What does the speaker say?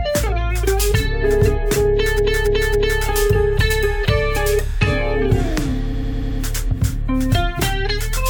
(no speech)